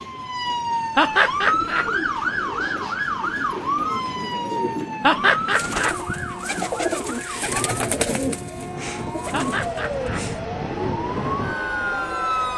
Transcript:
(no speech)